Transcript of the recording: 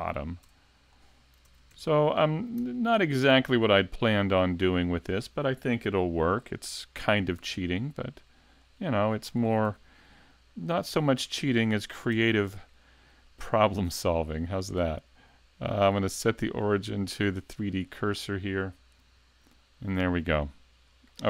bottom. So not exactly what I'd planned on doing with this, but I think it'll work. It's kind of cheating, but you know, it's more not so much cheating as creative problem solving. How's that? I'm going to set the origin to the 3D cursor here, and there we go.